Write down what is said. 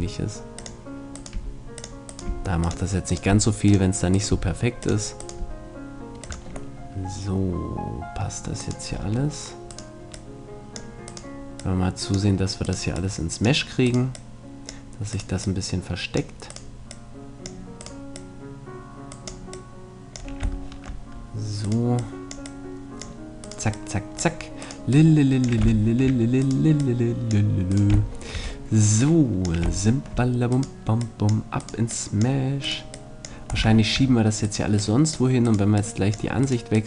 ist. Da macht das jetzt nicht ganz so viel, wenn es da nicht so perfekt ist. So, passt das jetzt hier alles? Wenn wir mal zusehen, dass wir das hier alles ins Mesh kriegen, dass sich das ein bisschen versteckt. So. Zack, zack, zack. So, simbalabum, ab ins Mesh. Wahrscheinlich schieben wir das jetzt hier alles sonst wohin und wenn wir jetzt gleich die Ansicht wechseln,